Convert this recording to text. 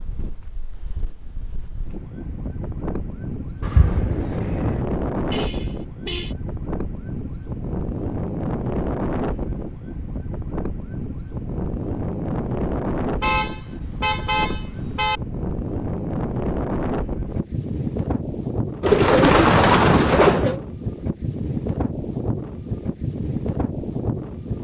(no speech)